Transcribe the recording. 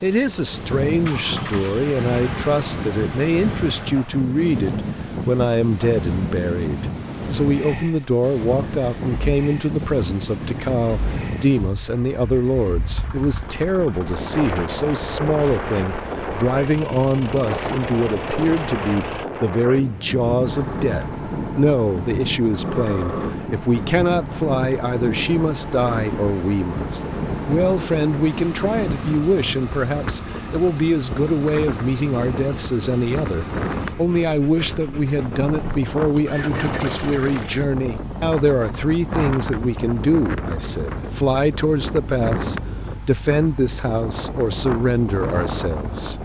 It is a strange story, and I trust that it may interest you to read it when I am dead and buried." So he opened the door, walked out, and came into the presence of Tikal, Demas, and the other lords. It was terrible to see her, so small a thing, driving on thus into what appeared to be the very jaws of death. No, the issue is plain. If we cannot fly, either she must die or we must. "Well, friend, we can try it if you wish, and perhaps it will be as good a way of meeting our deaths as any other. Only I wish that we had done it before we undertook this weary journey." "Now there are 3 things that we can do," I said. "Fly towards the pass, defend this house, or surrender ourselves."